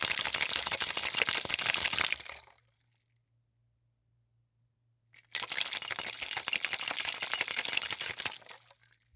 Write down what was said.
(no speech)